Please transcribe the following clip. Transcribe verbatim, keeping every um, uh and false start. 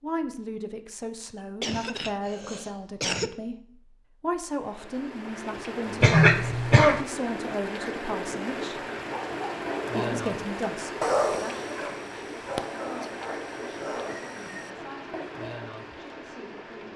Why was Ludovic so slow in that affair of Griselda Grantley? Why so often in these latter winter days did he saunter over to the parsonage? It was getting dusk.